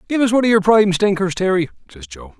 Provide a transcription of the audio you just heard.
"Give us one of your prime stinkers, Terry," says Joe.